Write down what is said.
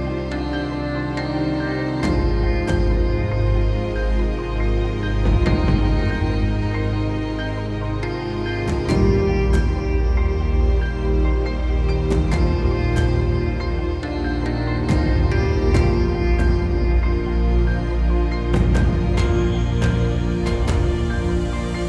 (no speech)